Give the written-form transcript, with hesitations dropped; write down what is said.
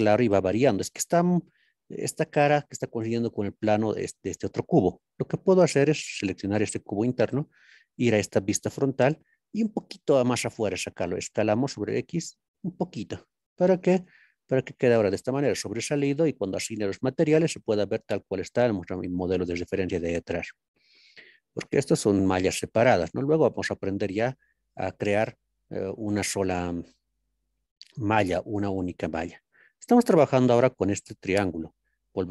claro y va variando. Es que esta cara que está coincidiendo con el plano de este otro cubo. Lo que puedo hacer es seleccionar este cubo interno, ir a esta vista frontal y un poquito más afuera sacarlo. Escalamos sobre X un poquito. ¿Para qué? Para que quede ahora de esta manera sobresalido y cuando asigne los materiales se pueda ver tal cual está el modelo de referencia de detrás. Porque estas son mallas separadas, ¿no? Luego vamos a aprender ya a crear una sola malla, una única malla. Estamos trabajando ahora con este triángulo.